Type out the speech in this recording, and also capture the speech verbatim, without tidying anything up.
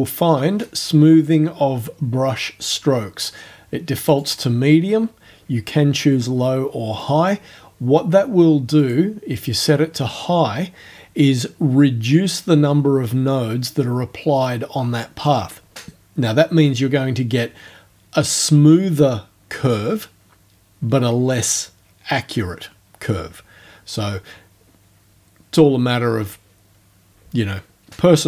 We'll find smoothing of brush strokes. It defaults to medium. You can choose low or high. What that will do, if you set it to high, is reduce the number of nodes that are applied on that path. Now that means you're going to get a smoother curve, but a less accurate curve. So it's all a matter of, you know, personal